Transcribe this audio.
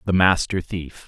The Master Thief.